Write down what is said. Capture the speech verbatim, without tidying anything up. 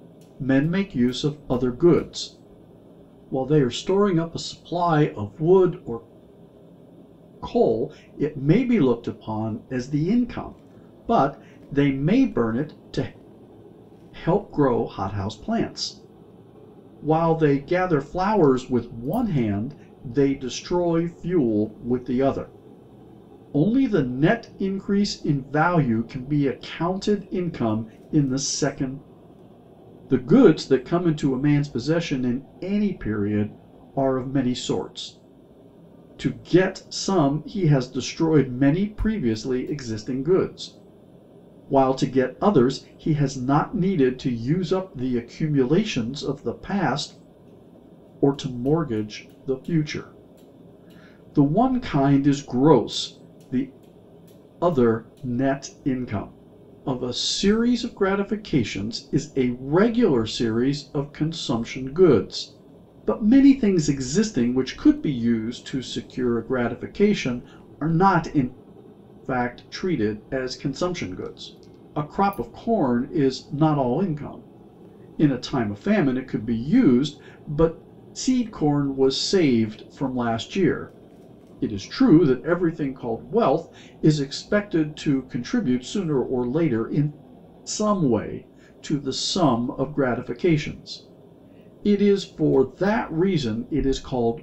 Men make use of other goods. While they are storing up a supply of wood or coal, it may be looked upon as the income, but they may burn it to help grow hothouse plants. While they gather flowers with one hand, they destroy fuel with the other. Only the net increase in value can be accounted income in the second. The goods that come into a man's possession in any period are of many sorts. To get some, he has destroyed many previously existing goods, while to get others, he has not needed to use up the accumulations of the past or to mortgage the future. The one kind is gross, the other net income. Of a series of gratifications is a regular series of consumption goods. But many things existing which could be used to secure a gratification are not in fact treated as consumption goods. A crop of corn is not all income. In a time of famine it could be used, but seed corn was saved from last year. It is true that everything called wealth is expected to contribute sooner or later in some way to the sum of gratifications. It is for that reason it is called